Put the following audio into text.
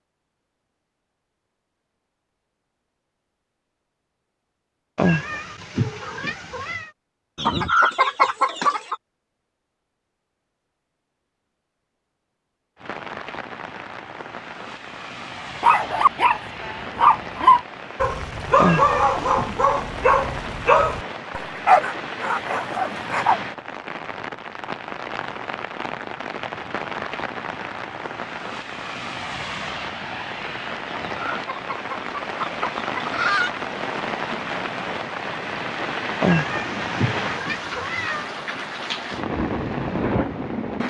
Oh.